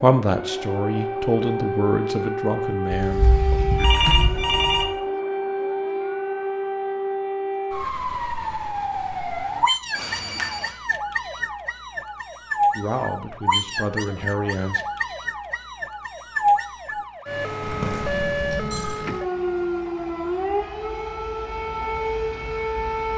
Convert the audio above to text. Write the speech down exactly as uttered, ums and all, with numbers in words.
From that story, told in the words of a drunken man. Row between his brother and Harry Ann's.